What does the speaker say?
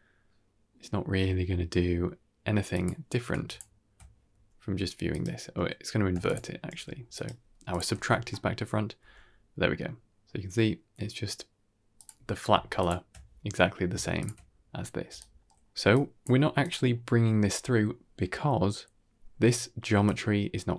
it's not really going to do anything different from just viewing this. Oh, it's going to invert it actually. So our subtract is back to front. There we go. So you can see it's just the flat color exactly the same as this. So we're not actually bringing this through because this geometry is not